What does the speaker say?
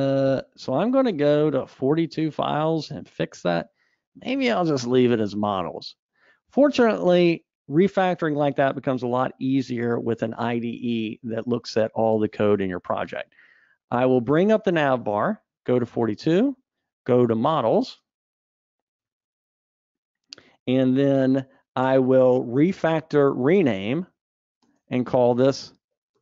So I'm going to go to 42 files and fix that. Maybe I'll just leave it as models. Fortunately, refactoring like that becomes a lot easier with an IDE that looks at all the code in your project. I will bring up the nav bar, go to 42, go to models, and then I will refactor rename and call this